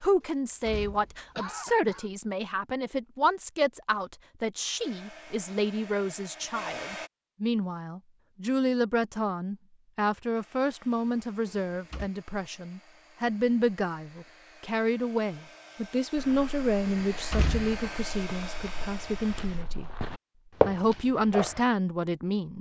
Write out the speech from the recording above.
Who can say what absurdities may happen if it once gets out that she is Lady Rose's child?" Meanwhile, Julie Le Breton, after a first moment of reserve and depression, had been beguiled, carried away. But this was not a reign in which such illegal proceedings could pass with impunity. "I hope you understand what it means."